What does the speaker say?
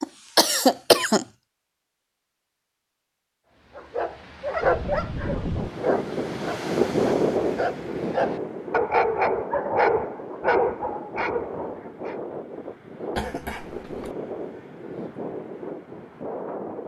(no speech)